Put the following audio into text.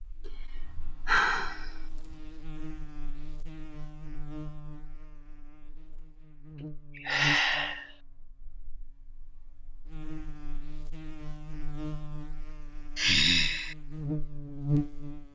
(no speech)